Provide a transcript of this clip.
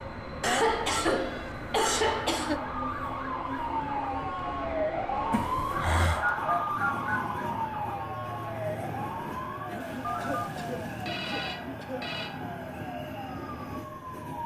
(no speech)